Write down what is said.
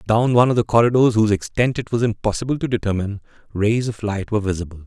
Down one of the corridors, whose extent it was impossible to determine, rays of light were visible.